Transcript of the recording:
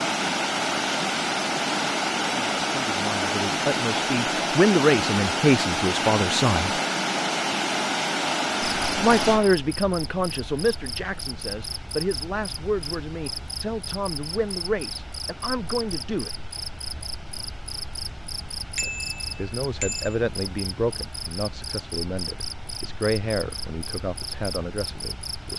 At utmost speed, win the race, and then hasten to his father's side. My father has become unconscious, so Mr. Jackson says that his last words were to me, tell Tom to win the race, and I'm going to do it. His nose had evidently been broken and not successfully mended. His grey hair, when he took off his hat unaddressedly, was